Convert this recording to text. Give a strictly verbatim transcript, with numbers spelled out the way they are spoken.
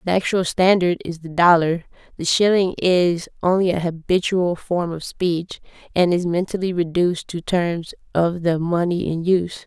The actual standard is the dollar. The shilling is only a habitual form of speech and is mentally reduced to terms of the money in use.